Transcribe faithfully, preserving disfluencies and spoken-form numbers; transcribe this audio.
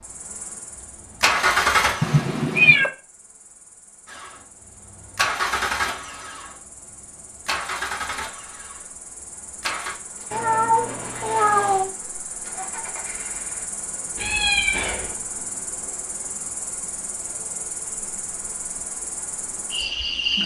(no speech)